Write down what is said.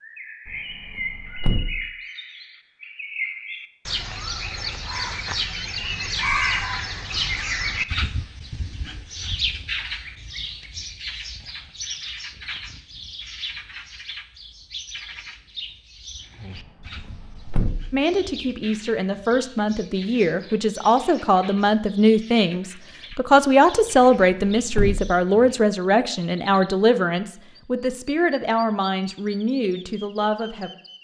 Commanded to keep Easter in the first month of the year, which is also called the month of new things, because we ought to celebrate the mysteries of our Lord's resurrection and our deliverance with the spirit of our minds renewed to the love of heaven.